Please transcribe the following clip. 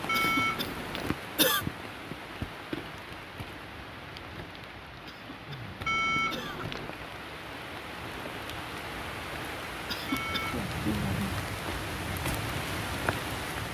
(no speech)